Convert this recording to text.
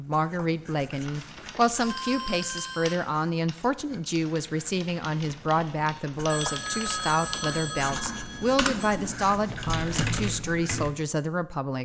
Marguerite Blakeney. While some few paces further on, the unfortunate Jew was receiving on his broad back the blows of 2 stout leather belts, wielded by the stolid arms of 2 sturdy soldiers of the Republic.